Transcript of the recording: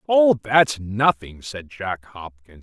"Oh, that's nothing," said Jack Hopkins.